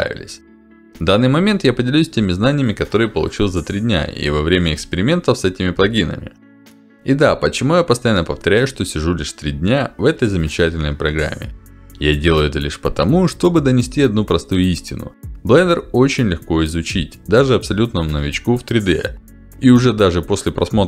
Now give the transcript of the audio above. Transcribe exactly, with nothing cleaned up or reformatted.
понравились. В данный момент я поделюсь теми знаниями, которые получил за три дня и во время экспериментов с этими плагинами. И да, почему я постоянно повторяю, что сижу лишь три дня в этой замечательной программе. Я делаю это лишь потому, чтобы донести одну простую истину. Blender очень легко изучить, даже абсолютному новичку в три дэ. И уже даже после просмотра